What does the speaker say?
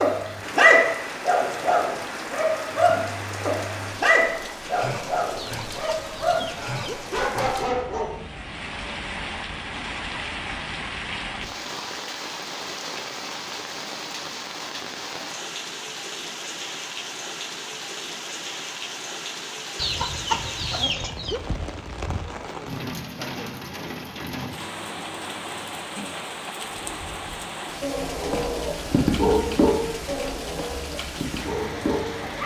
(no speech)